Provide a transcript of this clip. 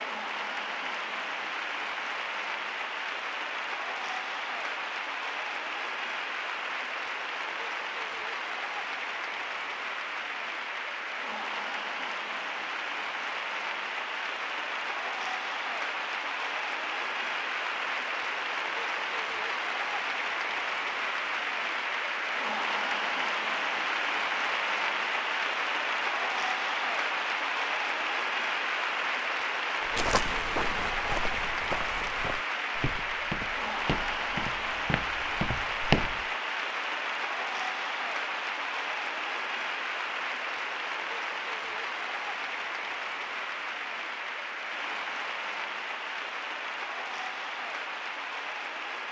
(no speech)